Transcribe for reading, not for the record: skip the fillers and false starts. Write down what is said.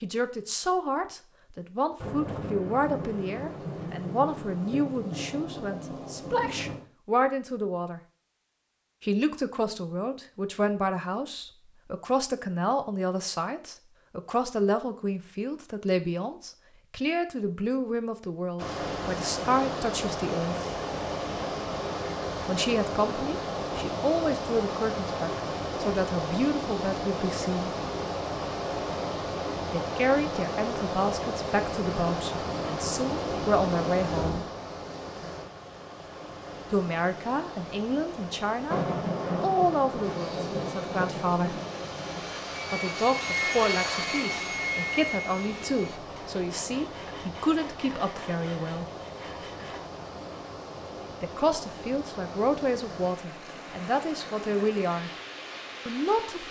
He jerked it so hard that one foot flew right up in the air and one of her new wooden shoes went splash right into the water. He looked across the road which ran by the house, across the canal on the other side, across the level green field that lay beyond, clear to the blue rim of the world, where the sky touches the earth. When she had company, she always drew the curtains back so that her beautiful bed would be seen. They carried their empty baskets back to the boat and soon were on their way home. To America and England and China, all over the world, said Grandfather. But the dog had 4 legs apiece and Kit had only 2, so you see, he couldn't keep up very well. They crossed the fields like roadways of water, and that is what they really are. Not